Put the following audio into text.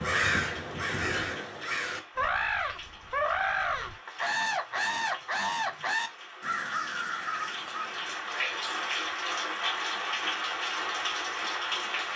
(no speech)